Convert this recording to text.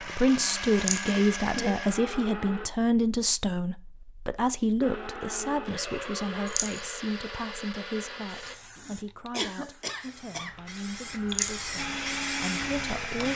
The prince stood and gazed at her as if he had been turned into stone. But as he looked, the sadness which was on her face seemed to pass into his heart, and he cried out, "Turn by means of the movable stone, and put up all